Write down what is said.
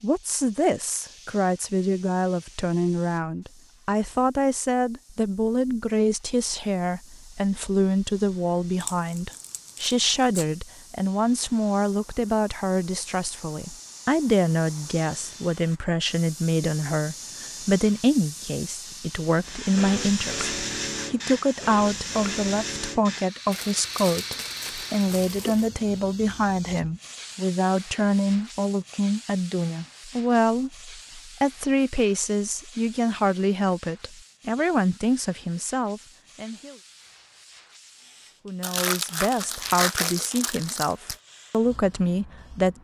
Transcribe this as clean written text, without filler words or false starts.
"What's this?" cried Svidrigailov, turning round. "I thought I said—" The bullet grazed his hair and flew into the wall behind. She shuddered and once more looked about her distrustfully. I dare not guess what impression it made on her, but in any case it worked in my interest. He took it out of the left pocket of his coat and laid it on the table behind him, without turning or looking at Dunya. "Well, at 3 paces you can hardly help it. Everyone thinks of himself, and who knows best how to deceive himself. Look at me, that